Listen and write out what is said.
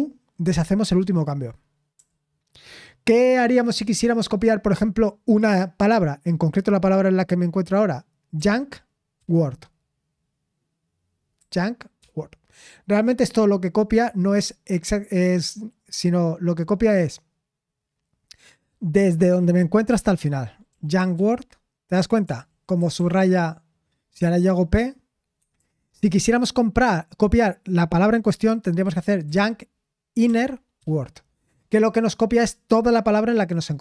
deshacemos el último cambio. ¿Qué haríamos si quisiéramos copiar, por ejemplo, una palabra? En concreto la palabra en la que me encuentro ahora. Junk word. Junk word. Realmente esto lo que copia no es sino lo que copia es desde donde me encuentro hasta el final. Junk word. ¿Te das cuenta? Como subraya, si ahora yo hago P. Si quisiéramos copiar la palabra en cuestión, tendríamos que hacer junk inner word, que lo que nos copia es toda la palabra en la que nos encontramos.